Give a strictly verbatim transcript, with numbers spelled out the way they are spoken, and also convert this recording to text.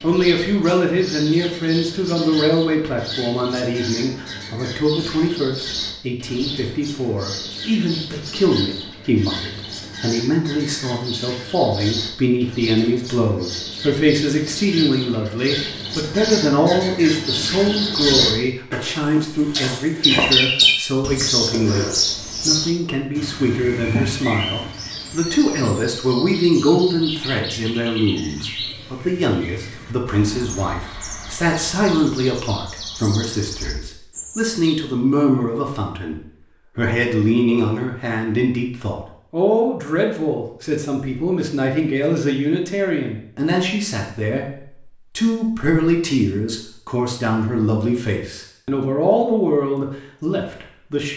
Only a few relatives and near friends stood on the railway platform on that evening of October twenty-first, eighteen fifty-four. "Even if they kill me," he muttered, and he mentally saw himself falling beneath the enemy's blows. Her face is exceedingly lovely, but better than all is the soul's glory that shines through every feature so exultingly. Nothing can be sweeter than her smile. The two eldest were weaving golden threads in their looms, but the youngest, the prince's wife, sat silently apart from her sisters, listening to the murmur of a fountain, her head leaning on her hand in deep thought. "Oh, dreadful!" said some people. "Miss Nightingale is a Unitarian." And as she sat there, two pearly tears coursed down her lovely face, and over all the world left the